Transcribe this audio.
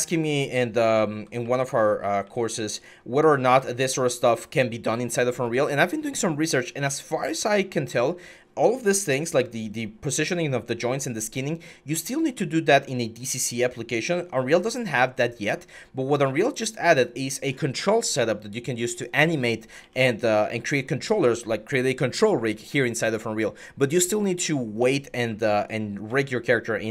asking me in one of our courses whether or not this sort of stuff can be done inside of Unreal, and I've been doing some research, and as far as I can tell, all of these things like the positioning of the joints and the skinning, you still need to do that in a DCC application. Unreal doesn't have that yet, but what Unreal just added is a control setup that you can use to animate and create controllers, like create a control rig here inside of Unreal. But you still need to wait and rig your character in